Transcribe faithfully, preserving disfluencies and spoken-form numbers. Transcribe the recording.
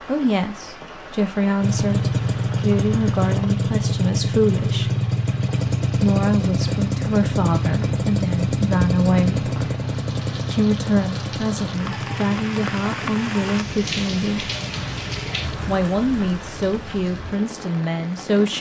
"Oh, yes," Geoffrey answered, clearly regarding the question as foolish. Norah whispered to her father, and then ran away. She returned presently, dragging the half unwilling kitchen lady. "My one meets so few Princeton men so